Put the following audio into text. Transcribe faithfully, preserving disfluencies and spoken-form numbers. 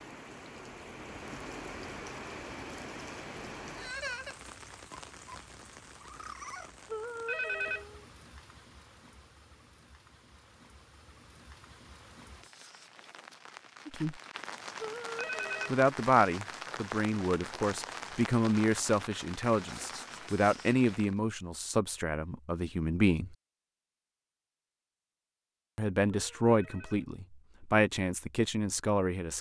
Without the body, the brain would, of course, become a mere selfish intelligence, without any of the emotional substratum of the human being. It had been destroyed completely. By a chance, the kitchen and scullery had escaped.